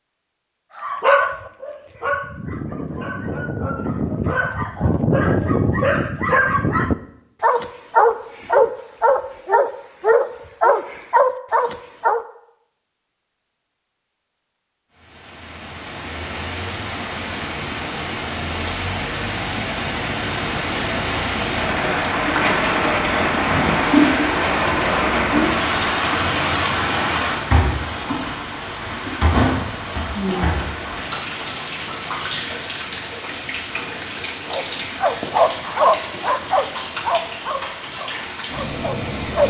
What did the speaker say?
(no speech)